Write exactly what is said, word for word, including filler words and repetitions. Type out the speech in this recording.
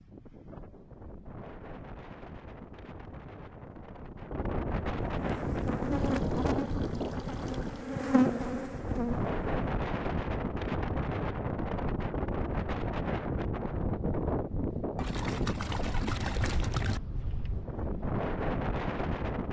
(no speech)